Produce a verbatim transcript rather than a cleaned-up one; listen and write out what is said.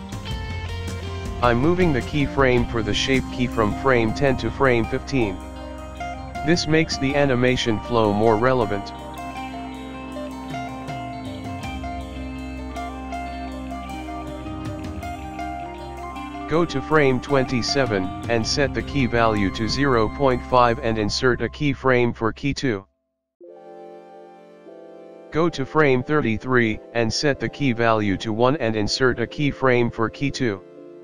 I'm moving the keyframe for the shape key from frame ten to frame fifteen. This makes the animation flow more relevant. Go to frame twenty-seven, and set the key value to zero point five and insert a keyframe for key two. Go to frame thirty-three, and set the key value to one and insert a keyframe for key two.